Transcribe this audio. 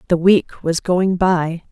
The week was going by.